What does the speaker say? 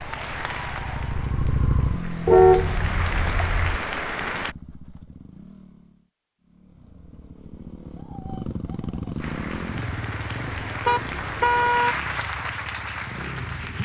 (no speech)